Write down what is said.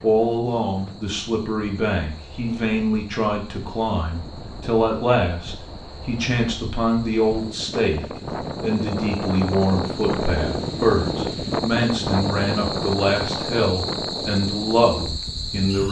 All along the slippery bank he vainly tried to climb, till at last he chanced upon the old stake and the deeply worn footpath. First, Manston ran up the last hill, and lo, in the